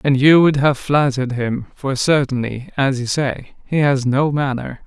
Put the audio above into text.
and you would have flattered him, for certainly, as you say, he has no manner.